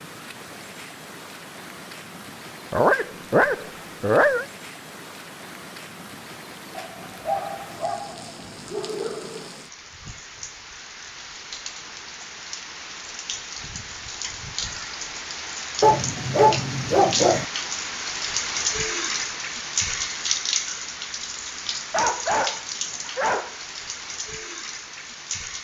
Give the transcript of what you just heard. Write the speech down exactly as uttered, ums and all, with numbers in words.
(no speech)